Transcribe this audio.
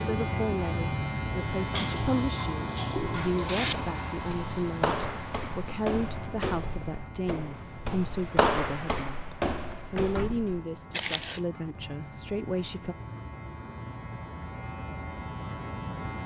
So the 4 letters were placed each upon his shield, and being brought back from Amerton Mount, were carried to the house of that dame whom so greatly they had loved. When the lady knew this distressful adventure, straightway she fell